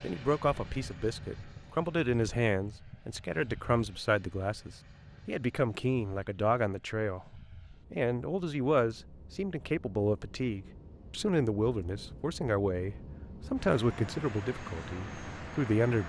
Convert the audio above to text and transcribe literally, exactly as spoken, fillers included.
Then he broke off a piece of biscuit, crumpled it in his hands, and scattered the crumbs beside the glasses. He had become keen, like a dog on the trail, and, old as he was, seemed incapable of fatigue. Soon in the wilderness, forcing our way, sometimes with considerable difficulty, through the undergrowth.